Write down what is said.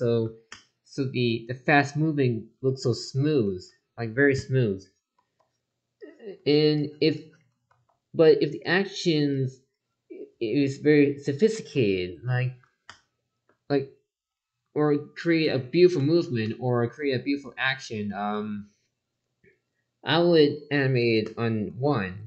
So the fast moving looks so smooth, like very smooth. And if the actions is very sophisticated, or create a beautiful movement or create a beautiful action, I would animate it on 1.